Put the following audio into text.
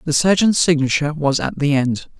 The surgeon's signature was at the end.